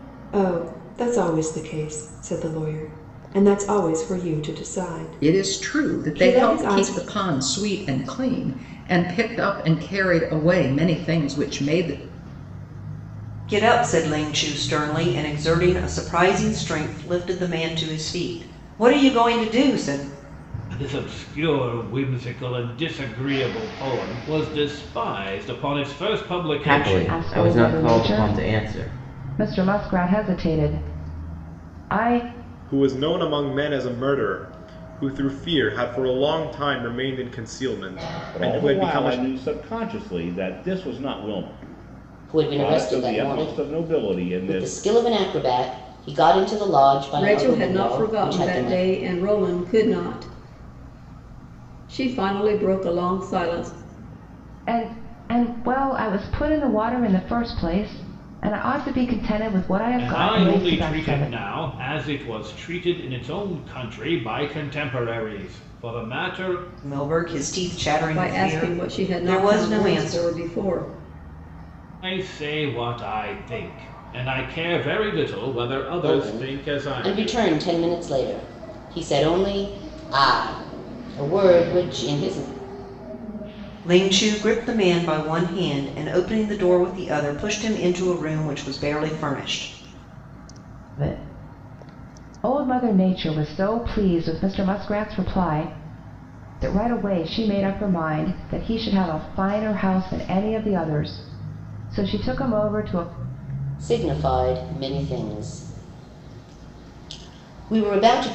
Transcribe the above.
"Oh, that's always the case," said the lawyer, "and that's always for you to decide." It is true that they helped keep the pond sweet and clean, and picked up and carried away many things which made it. "Get up," said Ling Chu sternly, and exerting a surprising strength lifted the man to his feet. "What are you going to do?" said This obscure, whimsical, and disagreeable poem was despised upon its first publication. Happily, I was not called upon to answer. Mr. Muskrat hesitated. Who was known among men as a murderer, who through fear had for a long time remained in concealment, and who had become I knew subconsciously that this was not Wilmer. Who had been arrested that morning. Of nobility in with the skill of an acrobat, he got into the lodge by Rachel had not forgotten that day, and Roland could not. She finally broke a long silence. Well, I was put in the water in the first place, and I ought to be contented with what I have got. And I only treat it now as it was treated in its own country by contemporaries. For the matter, Milburgh, his teeth chattering by asking what she had not there was no answer before. I say what I think, and I care very little whether others think as I do. And returned 10 minutes later. He said only, a word which in his... Ling Chu gripped the man by one hand and, opening the door with the other, pushed him into a room which was barely furnished. But Old Mother Nature was so pleased with Mr. Muskrat's reply that right away she made up her mind that he should have a finer house than any of the others. So she took him over to a... signified many things. We were about to